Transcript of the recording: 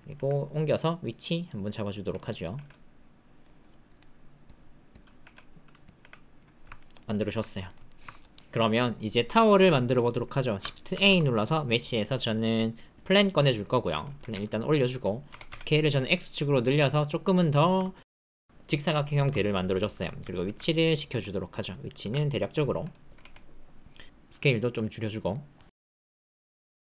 그리고 옮겨서 위치 한번 잡아주도록 하죠. 만들어줬어요. 그러면 이제 타워를 만들어 보도록 하죠. Shift A 눌러서 메시에서 저는 플랜 꺼내줄 거고요. 플랜 일단 올려주고 스케일을 저는 X축으로 늘려서 조금은 더 직사각형 형태를 만들어줬어요. 그리고 위치를 시켜주도록 하죠. 위치는 대략적으로 스케일도 좀 줄여주고